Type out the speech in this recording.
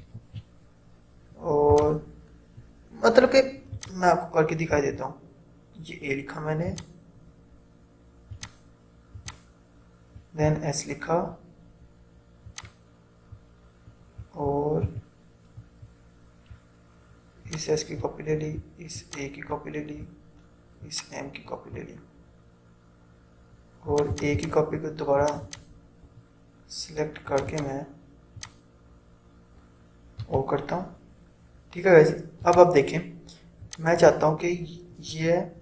और मतलब कि मैं आपको करके दिखाई देता हूँ। ये ए लिखा मैंने, देन एस लिखा और इस एस की कॉपी ले ली, इस ए की कॉपी ले ली, इस एम की कॉपी ले ली और ए की कॉपी को दोबारा सिलेक्ट करके मैं ओ करता हूँ। ठीक है गाइस, अब आप देखें, मैं चाहता हूँ कि ये